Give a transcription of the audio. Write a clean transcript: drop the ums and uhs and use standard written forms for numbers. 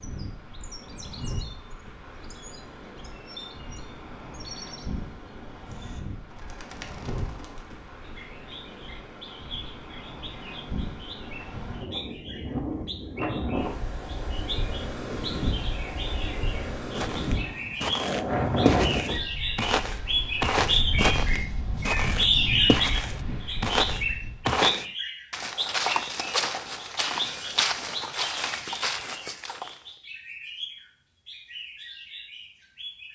(no speech)